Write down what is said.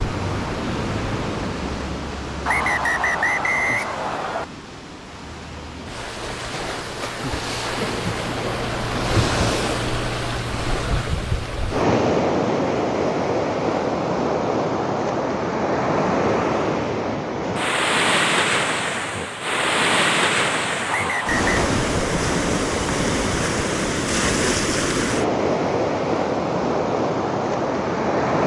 (no speech)